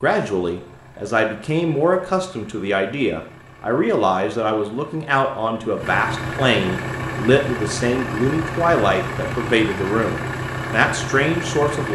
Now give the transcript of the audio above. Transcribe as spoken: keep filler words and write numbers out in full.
Gradually, as I became more accustomed to the idea, I realized that I was looking out onto a vast plain lit with the same gloomy twilight that pervaded the room. That strange source of